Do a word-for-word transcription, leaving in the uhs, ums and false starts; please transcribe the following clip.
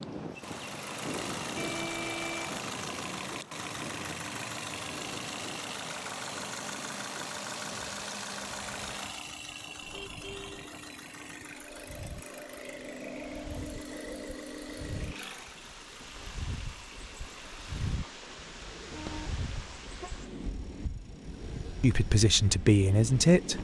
Stupid position to be in, isn't it?